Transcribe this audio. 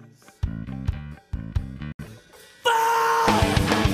(no speech)